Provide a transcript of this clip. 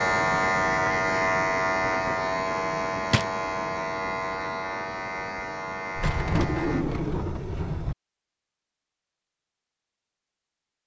(no speech)